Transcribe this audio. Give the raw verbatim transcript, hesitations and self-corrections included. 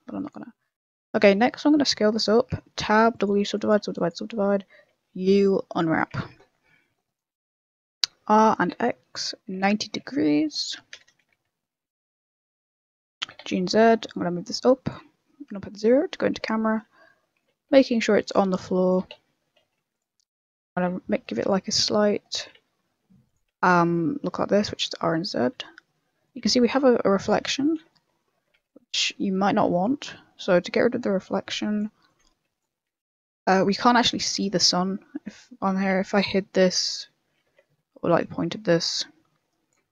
but I'm not gonna. Okay, next I'm gonna scale this up. Tab, W, subdivide, subdivide, subdivide, U, unwrap. R and X, ninety degrees. G and Z, I'm gonna move this up. I'm gonna put zero to go into camera, making sure it's on the floor. I'm gonna make, give it like a slight um look like this, which is R and Z. You can see we have a, a reflection, which you might not want. So to get rid of the reflection, uh, we can't actually see the sun if on here. If I hid this, or like pointed this,